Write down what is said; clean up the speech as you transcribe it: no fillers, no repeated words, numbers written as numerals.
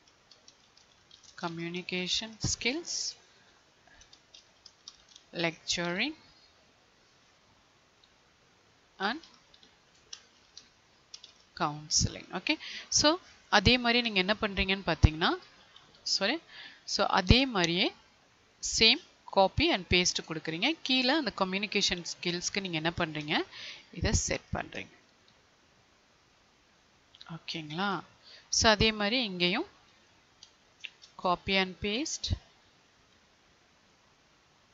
communication skills, lecturing, and counseling. Okay, so அதே மாதிரி நீங்க என்ன பண்றீங்கன்னு பாத்தீங்கன்னா அதே மாதிரியே சேம் காப்பி அண்ட் பேஸ்ட் கொடுக்குறீங்க. கீழே அந்த கம்யூனிகேஷன் ஸ்கில்ஸ்க்கு நீங்க என்ன பண்றீங்க, இதை செட் பண்றீங்க. ஓகேங்களா? ஸோ அதே மாதிரி இங்கேயும் காப்பி அண்ட் பேஸ்ட்,